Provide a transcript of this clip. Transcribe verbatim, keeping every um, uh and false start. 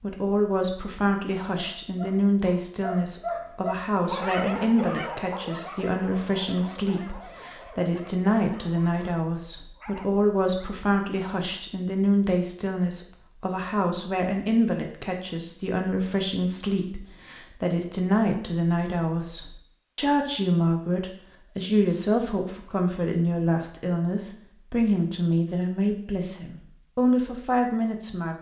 but all was profoundly hushed in the noonday stillness of a house where an invalid catches the unrefreshing sleep that is denied to the night hours. But all was profoundly hushed in the noonday stillness of a house where an invalid catches the unrefreshing sleep that is denied to the night hours. Charge you, Margaret, as you yourself hope for comfort in your last illness, bring him to me that I may bless him. Only for five minutes, Margaret.